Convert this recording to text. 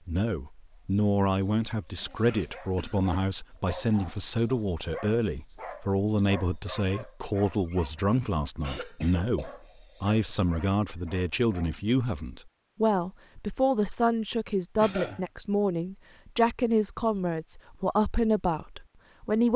No, nor I won't have discredit brought upon the house by sending for soda water early, for all the neighbourhood to say Caudle was drunk last night. No, I've some regard for the dear children if you haven't. Well, before the sun shook his doublet next morning, Jack and his comrades were up and about. When he